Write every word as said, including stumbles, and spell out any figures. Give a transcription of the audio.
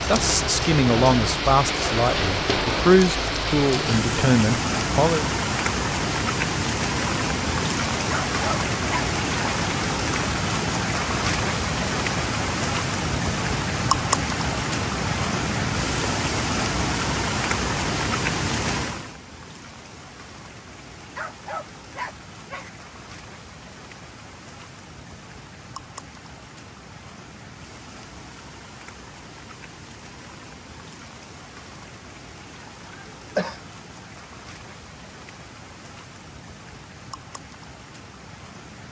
thus skimming along as fast as lightning. The crew's cool and determined, followed